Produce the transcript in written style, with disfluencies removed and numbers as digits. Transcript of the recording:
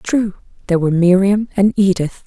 True, there were Miriam and Edith,